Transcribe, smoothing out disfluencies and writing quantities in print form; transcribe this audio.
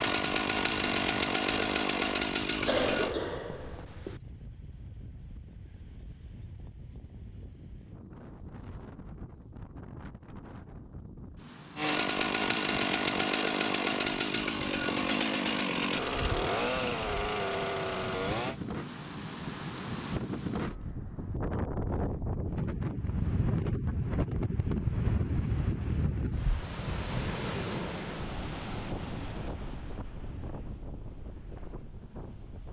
(no speech)